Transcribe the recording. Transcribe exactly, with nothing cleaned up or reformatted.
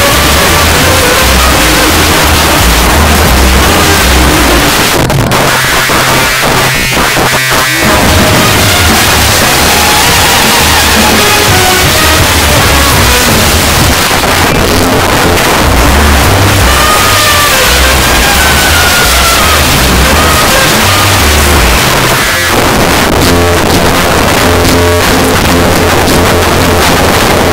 (no speech)